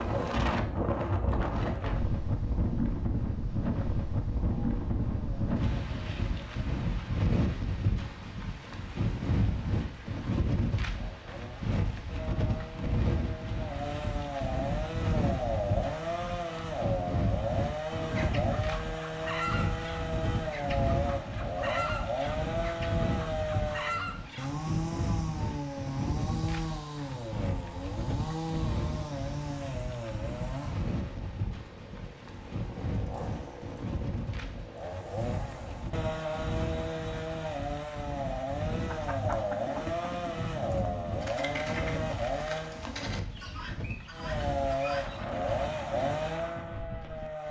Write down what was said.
(no speech)